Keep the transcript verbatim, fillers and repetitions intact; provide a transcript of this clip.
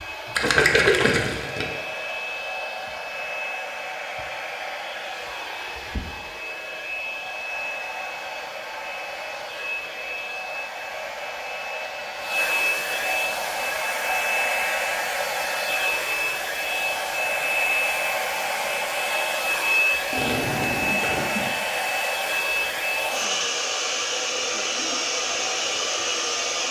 (no speech)